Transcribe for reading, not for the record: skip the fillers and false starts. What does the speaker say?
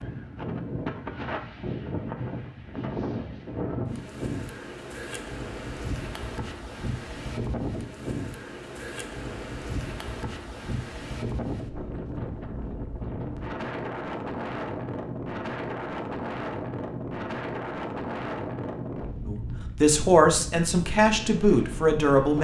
This horse and some cash to boot for a durable